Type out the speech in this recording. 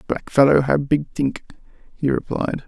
Blackfellow, how big think, he replied.